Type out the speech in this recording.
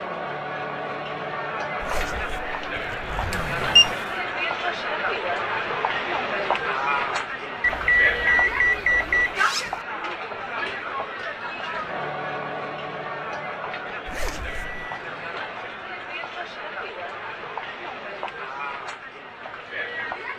(no speech)